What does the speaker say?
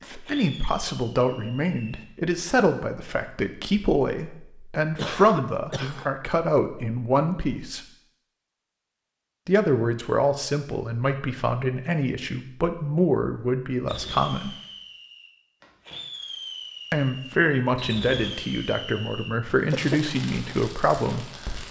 Any possible doubt remained, it is settled by the fact that keep away and from the are cut out in one piece. The other words were all simple and might be found in any issue, but more would be less common. I am very much indebted to you, Dr. Mortimer, for introducing me to a problem